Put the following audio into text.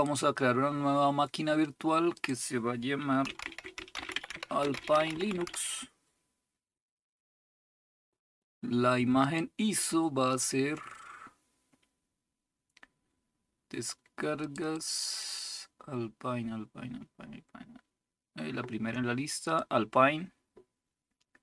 Vamos a crear una nueva máquina virtual que se va a llamar Alpine Linux. La imagen ISO va a ser descargas Alpine. La primera en la lista, Alpine.